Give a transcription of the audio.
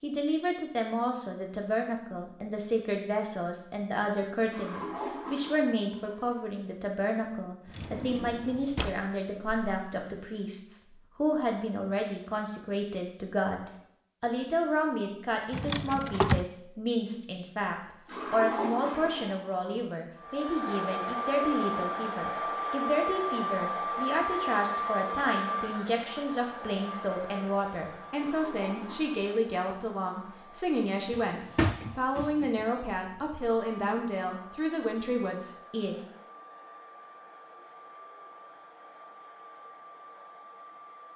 He delivered to them also the tabernacle, and the sacred vessels, and the other curtains, which were made for covering the tabernacle, that they might minister under the conduct of the priests, who had been already consecrated to God. A little raw meat cut into small pieces, minced in fact, or a small portion of raw liver may be given if there be little fever. If there be fever, we are to trust for a time to injections of plain soap and water. And so saying, she gaily galloped along, singing as she went, following the narrow path up hill and down dale through the wintry woods. Is